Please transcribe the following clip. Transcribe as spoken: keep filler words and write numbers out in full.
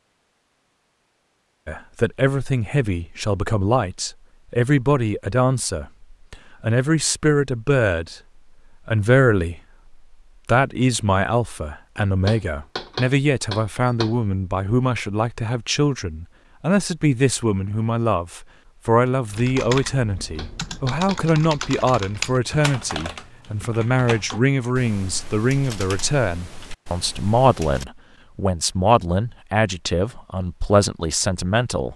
that everything heavy shall become light, every body a dancer, and every spirit a bird. And verily, that is my Alpha and Omega. Never yet have I found the woman by whom I should like to have children, unless it be this woman whom I love, for I love thee, O Eternity. Oh, how can I not be ardent for eternity, and for the marriage ring of rings, the ring of the return? Maudlin, whence maudlin, adjective, unpleasantly sentimental.